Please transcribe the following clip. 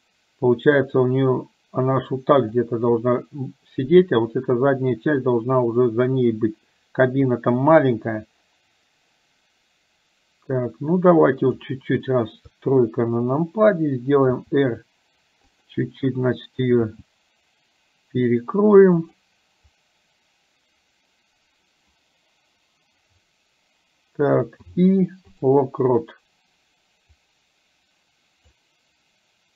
Получается, у нее, она аж вот так где-то должна сидеть, а вот эта задняя часть должна уже за ней быть. Кабина там маленькая. Так, ну давайте вот чуть-чуть, раз тройка на нампаде, сделаем R. Чуть-чуть, значит, ее перекроем. Так, и локрот.